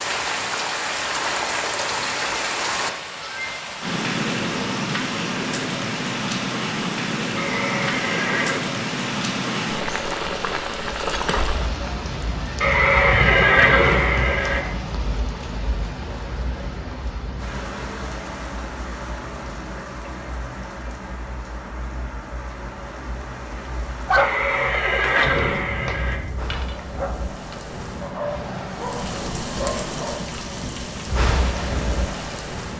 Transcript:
(no speech)